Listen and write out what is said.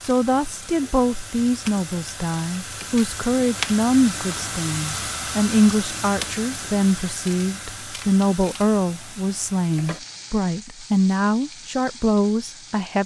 So thus did both these nobles die, whose courage none could stain. An English archer then perceived the noble Earl was slain. Bright, and now sharp blows a heavy